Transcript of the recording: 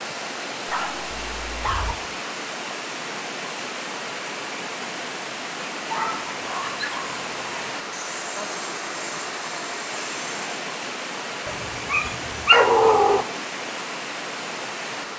(no speech)